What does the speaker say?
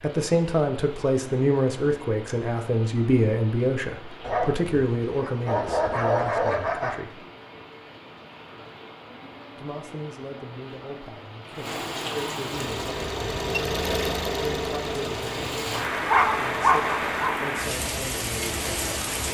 At the same time took place the numerous earthquakes in Athens, Euboea, and Boeotia, particularly at Orchomenus in the last part of the country. Demosthenes led the Buddha Opal and killed